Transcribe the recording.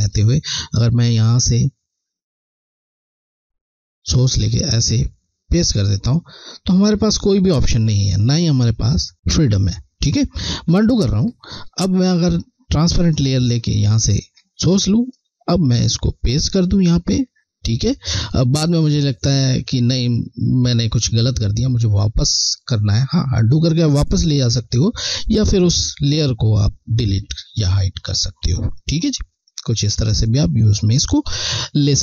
रहते हुए अगर मैं यहाँ से सोर्स लेके ऐसे पेस्ट कर देता हूँ तो हमारे पास कोई भी ऑप्शन नहीं है, ना ही हमारे पास फ्रीडम है। ठीक है, मैं अनडू कर रहा हूँ। अब मैं अगर ट्रांसपेरेंट लेयर लेके यहाँ से सोर्स लूँ, अब मैं इसको पेस्ट कर दूँ यहाँ पे। ठीक है, अब बाद में मुझे लगता है कि नहीं मैंने कुछ गलत कर दिया, मुझे वापस करना है। हाँ, अनडू करके वापस ले जा सकते हो या फिर उस लेयर को आप डिलीट या हाइड कर सकते हो। ठीक है जी, कुछ इस तरह से भी आप यूज में इसको ले सकते हो।